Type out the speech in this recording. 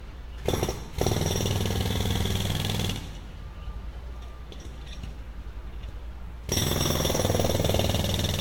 (no speech)